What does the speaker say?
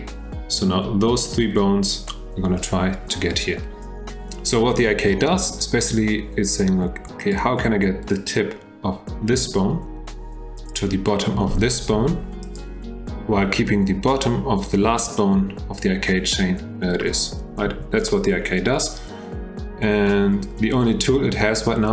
So now those 3 bones are gonna try to get here. So what the IK does, especially, is saying like, okay, how can I get the tip of this bone to the bottom of this bone while keeping the bottom of the last bone of the IK chain where it is, right? That's what the IK does. And the only tool it has right now